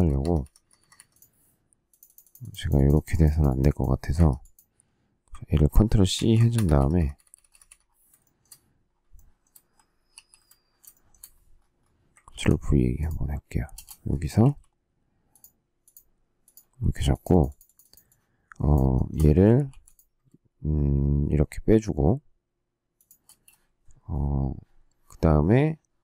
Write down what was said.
하려고 제가 이렇게 돼서는 안 될 것 같아서 얘를 컨트롤 C 해준 다음에 컨트롤 V 한번 할게요. 여기서 이렇게 잡고 얘를 이렇게 빼주고 그 다음에